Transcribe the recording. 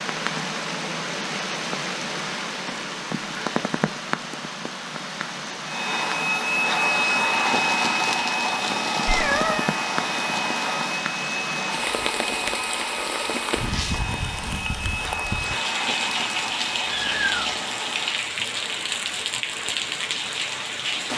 (no speech)